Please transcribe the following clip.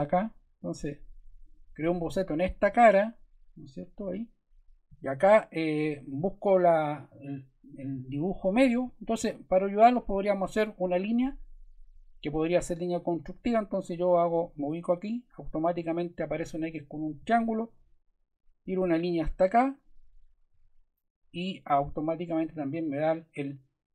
acá. Entonces, creo un boceto en esta cara, ¿no es cierto? Ahí. Y acá busco el dibujo medio. Entonces, para ayudarlos podríamos hacer una línea que podría ser línea constructiva. Entonces yo me ubico aquí, automáticamente aparece una X con un triángulo, tiro una línea hasta acá y automáticamente también me da el